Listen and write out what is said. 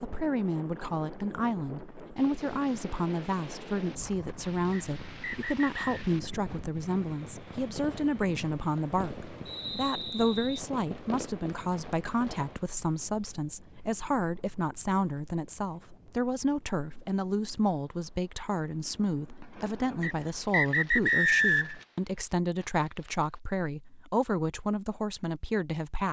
A prairie man would call it an island, and with your eyes upon the vast verdant sea that surrounds it, you could not help being struck with the resemblance. He observed an abrasion upon the bark. That, though very slight, must have been caused by contact with some substance, as hard, if not sounder, than itself. There was no turf, and the loose mould was baked hard and smooth, evidently by the sole of a boot or shoe. And extended a tract of chalk prairie, over which one of the horsemen appeared to have passed.